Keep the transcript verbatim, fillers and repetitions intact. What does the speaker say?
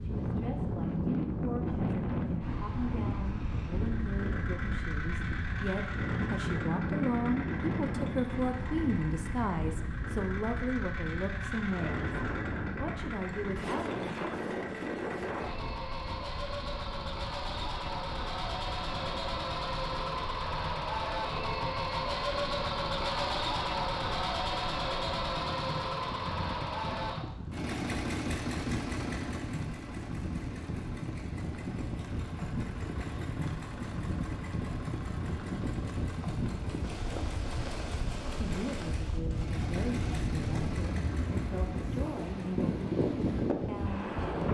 She was dressed like any poor peasant, hopping down willy-nilly wooden shoes. Yet, as she walked along, people took her for a queen in disguise, so lovely were her looks and ways. What should I do without her?